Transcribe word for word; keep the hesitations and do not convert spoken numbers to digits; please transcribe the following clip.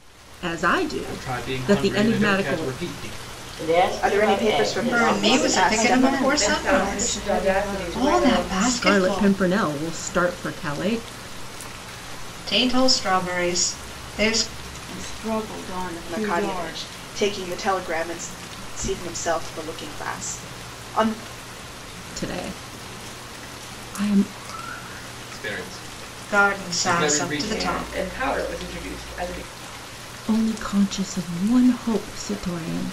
as I do, that the enigmatical... Yes. Are there any papers from his office? Me was picking them before sunrise. All that basketball. Scarlet Pimpernel will start for Calais. Taint all strawberries. There's... And struggled on a few yards, taking the telegram and seating himself in the looking glass. On... Today. I am... Experience. Garden sauce up to the top. And powder was introduced as a... Only conscious of one hope, citoyen.